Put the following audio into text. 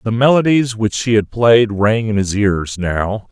The melodies which she had played rang in his ears now,